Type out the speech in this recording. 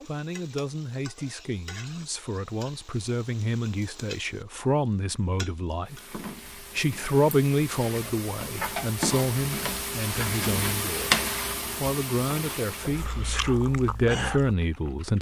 planning a dozen hasty schemes for at once preserving him and Eustacia from this mode of life, she throbbingly followed the way and saw him enter his own door, while the ground at their feet was strewn with dead fir needles and